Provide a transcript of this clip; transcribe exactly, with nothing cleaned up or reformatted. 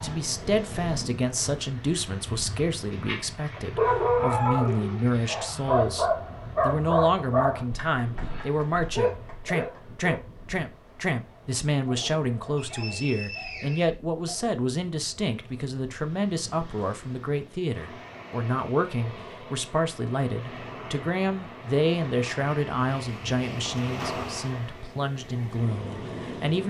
To be steadfast against such inducements was scarcely to be expected of meanly nourished souls. They were no longer marking time, they were marching. Tramp, tramp, tramp, tramp. This man was shouting close to his ear, and yet what was said was indistinct because of the tremendous uproar from the great theater, or not working, were sparsely lighted. To Graham, they and their shrouded aisles of giant machines seemed plunged in gloom, and even